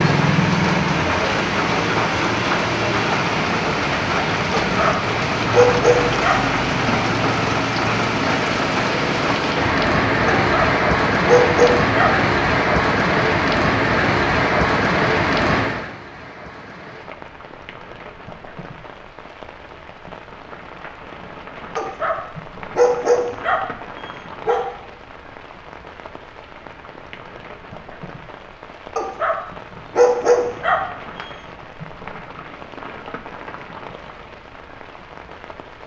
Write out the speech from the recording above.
(no speech)